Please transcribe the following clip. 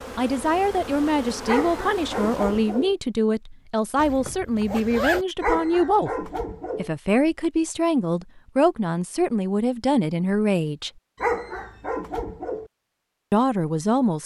I desire that your majesty will punish her or leave me to do it, else I will certainly be revenged upon you both. If a fairy could be strangled, Grognon certainly would have done it in her rage. Daughter was almost